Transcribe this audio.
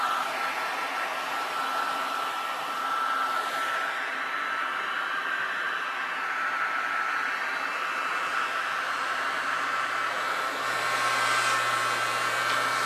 (no speech)